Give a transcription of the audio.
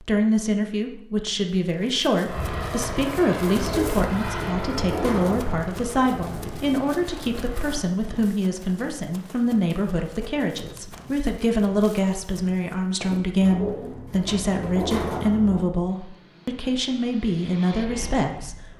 During this interview, which should be very short, the speaker of least importance ought to take the lower part of the sidebar in order to keep the person with whom he is conversing from the neighborhood of the carriages. Ruth had given a little gasp as Mary Armstrong began. Then she sat rigid and immovable. Education may be, in other respects,